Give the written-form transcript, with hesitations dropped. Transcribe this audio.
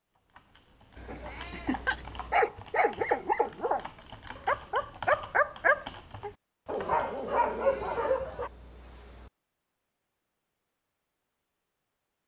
(no speech)